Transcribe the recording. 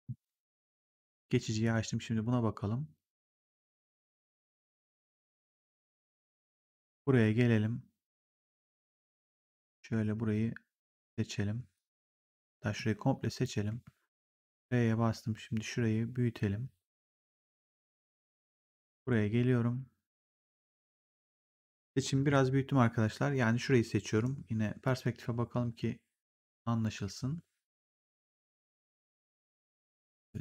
Geçiciyi açtım. Şimdi buna bakalım. Buraya gelelim. Şöyle burayı seçelim. Hatta şurayı komple seçelim. R'ye bastım. Şimdi şurayı büyütelim. Buraya geliyorum. Seçimi biraz büyüttüm arkadaşlar. Yani şurayı seçiyorum. Yine perspektife bakalım ki anlaşılsın.